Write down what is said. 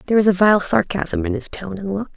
There was a vile sarcasm in his tone and look.